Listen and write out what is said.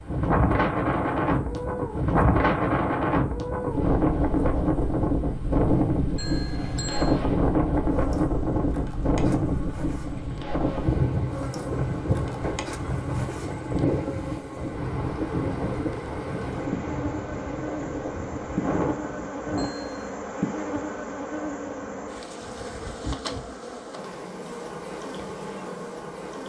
(no speech)